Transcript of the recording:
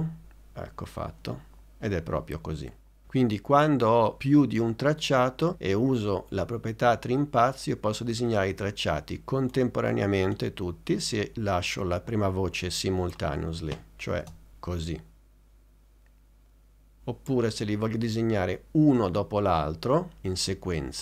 ecco fatto, ed è proprio così. Quindi quando ho più di un tracciato e uso la proprietà trim paths, io posso disegnare i tracciati contemporaneamente tutti se lascio la prima voce simultaneously, cioè così. Oppure se li voglio disegnare uno dopo l'altro in sequenza,